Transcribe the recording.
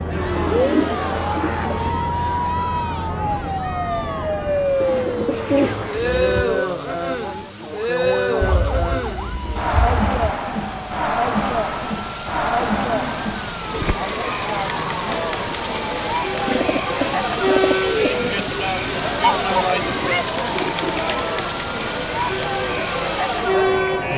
Ew, ew,